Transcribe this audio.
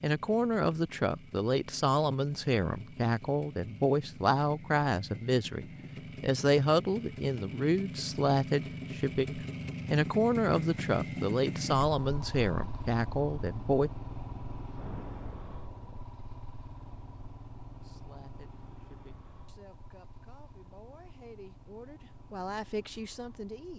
In a corner of the truck the late Solomon's harem cackled and voiced loud cries of misery as they huddled in the rude slatted shipping. In a corner of the truck the late Solomon's harem cackled and voiced slatted shipping. "Yourself a cup of coffee, boy," Hetty ordered, "while I fix you something to eat."